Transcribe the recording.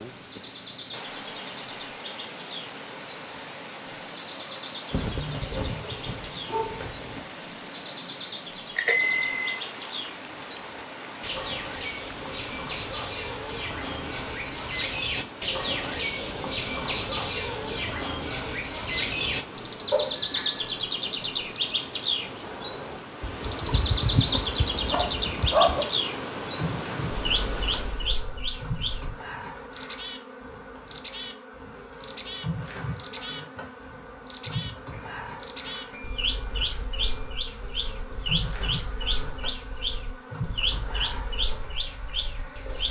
(no speech)